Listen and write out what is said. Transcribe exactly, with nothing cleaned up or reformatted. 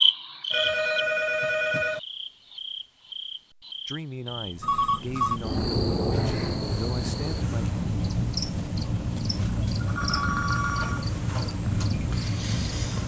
Dreaming eyes, gazing on you, though I stand in my...